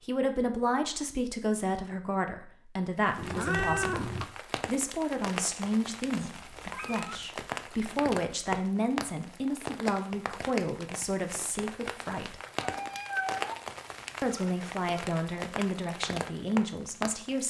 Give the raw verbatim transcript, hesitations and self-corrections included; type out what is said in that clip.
He would have been obliged to speak to Cosette of her garter, and that was impossible. This bordered on a strange thing, a flesh, before which that immense and innocent love recoiled with a sort of sacred fright. Birds, when they fly up yonder in the direction of the angels, must hear